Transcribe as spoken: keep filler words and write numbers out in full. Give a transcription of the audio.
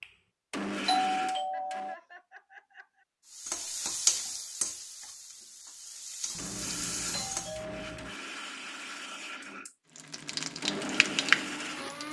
(no speech)